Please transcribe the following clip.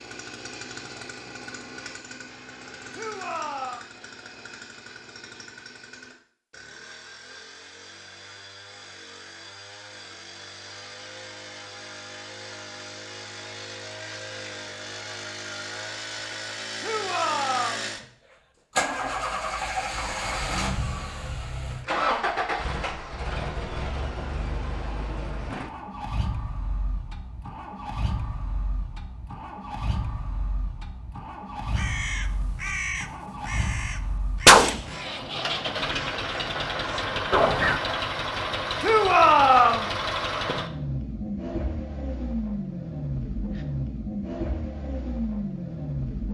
(no speech)